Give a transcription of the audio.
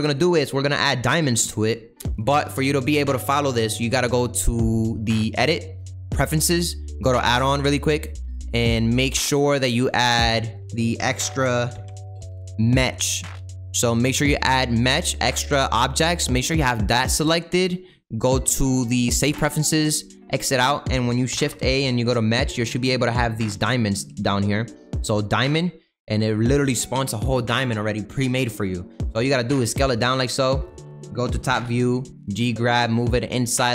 we're gonna do is we're gonna add diamonds to it. But for you to be able to follow this, you gotta go to the edit, preferences, go to add-on really quick, and make sure that you add the extra mesh. So make sure you add mesh, extra objects, make sure you have that selected. Go to the save preferences, exit out, and when you shift A and you go to mesh, you should be able to have these diamonds down here. So diamond, and it literally spawns a whole diamond already pre-made for you. So all you gotta do is scale it down like so. Go to top view, G grab, move it inside